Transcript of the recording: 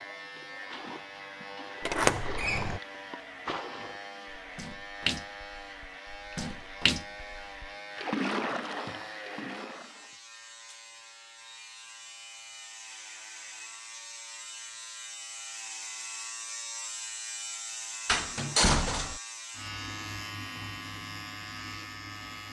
(no speech)